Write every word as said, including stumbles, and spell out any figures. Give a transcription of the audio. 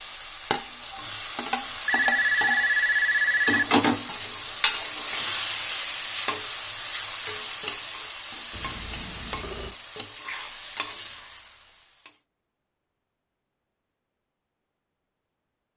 (no speech)